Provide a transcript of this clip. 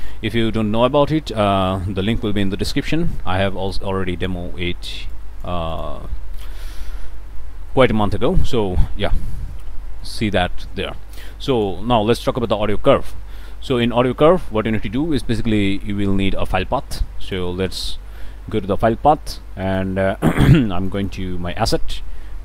If you don't know about it, the link will be in the description. I have also already demoed it quite a month ago, so yeah, see that there. So now let's talk about the audio curve. So in audio curve, what you need to do is basically you will need a file path. So let's go to the file path, and I'm going to my asset,